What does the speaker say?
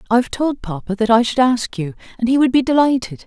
I've told Papa that I should ask you, and he would be delighted.